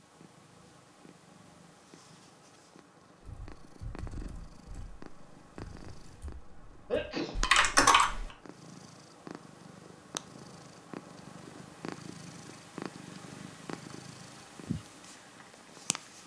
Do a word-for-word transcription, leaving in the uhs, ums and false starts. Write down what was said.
(no speech)